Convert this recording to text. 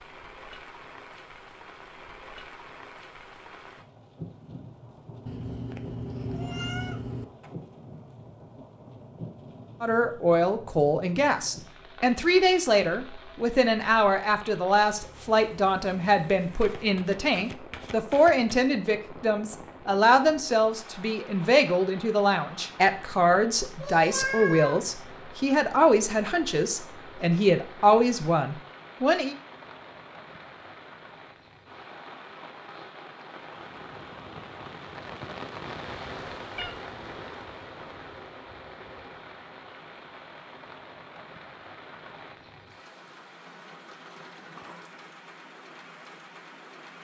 Water, oil, coal, and gas. And 3 days later, within an hour after the last flight Dauntum had been put in the tank, the 4 intended victims allowed themselves to be inveigled into the lounge. At cards, dice, or wheels, he had always had hunches, and he had always won.